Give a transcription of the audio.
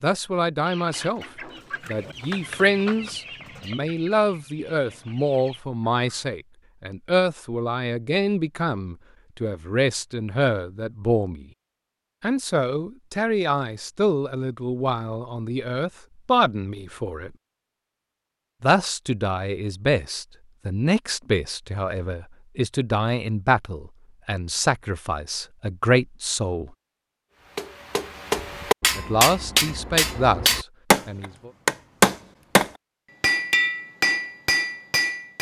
thus will I die myself, that ye friends may love the earth more for my sake, and earth will I again become, to have rest in her that bore me. And so tarry I still a little while on the earth, pardon me for it. Thus to die is best. The next best, however, is to die in battle, and sacrifice a great soul. At last he spake thus, and his voice